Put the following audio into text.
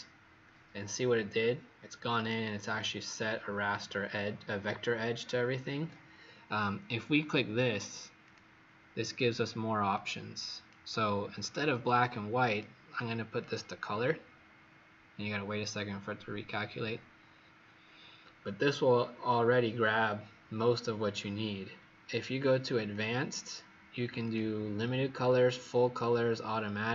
and see what it did. It's gone in and it's actually set a raster edge, a vector edge to everything. If we click this, this gives us more options. So instead of black and white, I'm going to put this to color, and you gotta wait a second for it to recalculate. But this will already grab most of what you need. If you go to advanced, you can do limited colors, full colors, automatic.